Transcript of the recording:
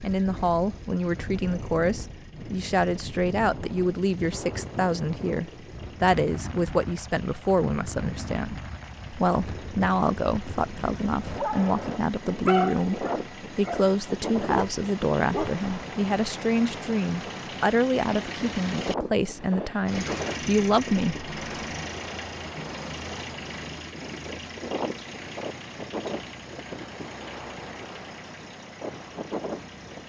And in the hall, when you were treating the chorus, you shouted straight out that you would leave your 6,000 here. That is, with what you spent before, we must understand. Well, now I'll go, thought Kalganov, and walking out of the blue room, he closed the 2 halves of the door after him. He had a strange dream, utterly out of keeping with the place and the time. "Do you love me?"